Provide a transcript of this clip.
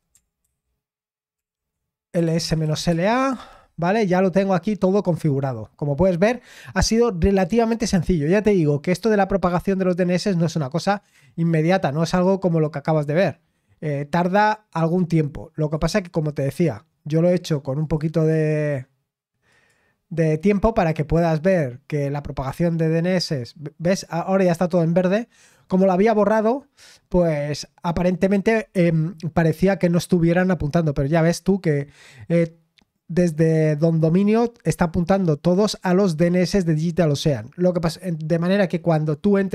ls-la, ¿vale? Ya lo tengo aquí todo configurado. Como puedes ver, ha sido relativamente sencillo. Ya te digo que esto de la propagación de los DNS no es una cosa inmediata, no es algo como lo que acabas de ver. Tarda algún tiempo. Lo que pasa es que, como te decía, yo lo he hecho con un poquito de tiempo para que puedas ver que la propagación de DNS, ¿ves? Ahora ya está todo en verde. Como lo había borrado, pues aparentemente parecía que no estuvieran apuntando, pero ya ves tú que desde Domdominio está apuntando todos a los DNS de DigitalOcean. Lo que pasa, de manera que cuando tú entres